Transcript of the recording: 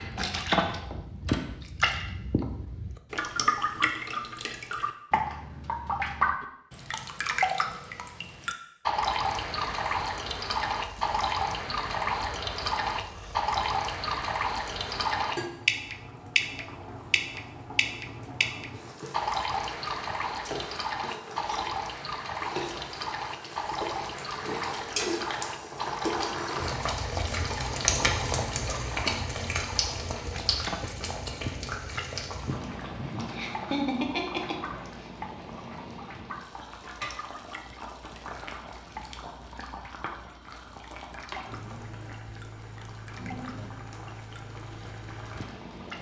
(no speech)